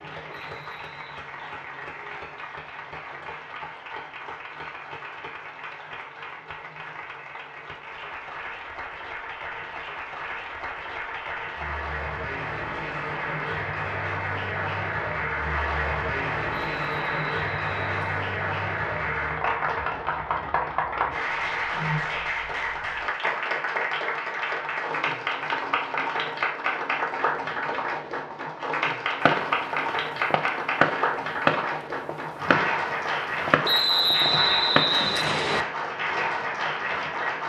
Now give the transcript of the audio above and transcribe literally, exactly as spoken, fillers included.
(no speech)